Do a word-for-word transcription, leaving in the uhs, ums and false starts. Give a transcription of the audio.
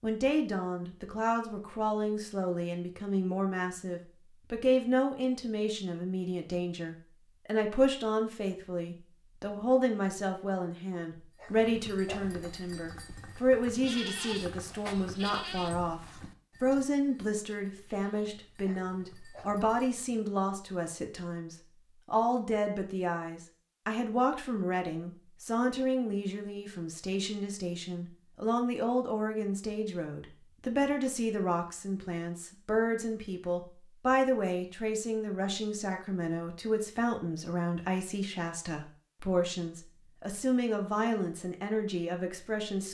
When day dawned, the clouds were crawling slowly and becoming more massive, but gave no intimation of immediate danger, and I pushed on faithfully, though holding myself well in hand, ready to return to the timber, for it was easy to see that the storm was not far off. Frozen, blistered, famished, benumbed, our bodies seemed lost to us at times, all dead but the eyes. I had walked from Reading, sauntering leisurely from station to station, along the old Oregon stage road, the better to see the rocks and plants, birds and people, by the way tracing the rushing Sacramento to its fountains around icy Shasta, portions, assuming a violence and energy of expression